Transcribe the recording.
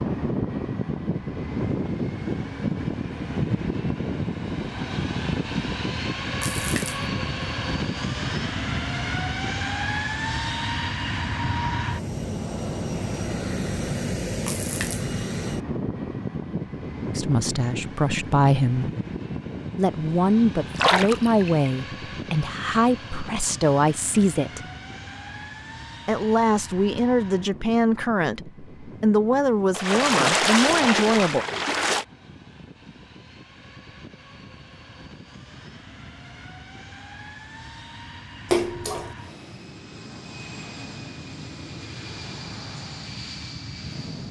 Mustache brushed by him. Let one but float my way, and high presto, I seize it. At last we entered the Japan Current, and the weather was warmer and more enjoyable.